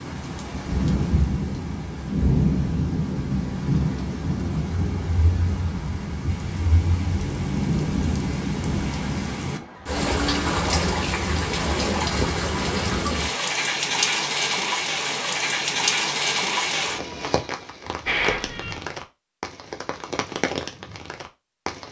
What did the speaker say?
(no speech)